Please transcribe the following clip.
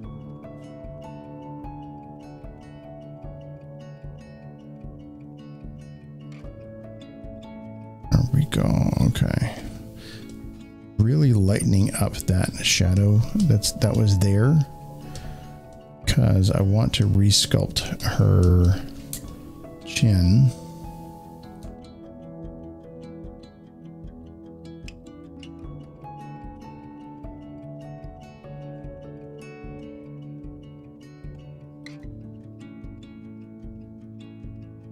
There we go. Okay. Really lightening up that shadow that was there, because I want to resculpt her chin.